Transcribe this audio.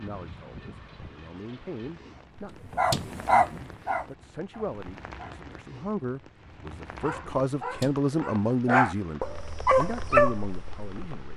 Knowledge is no mean pain, not but sensuality, suppressing hunger, was the first cause of cannibalism among the New Zealand, and not only among the Polynesian race.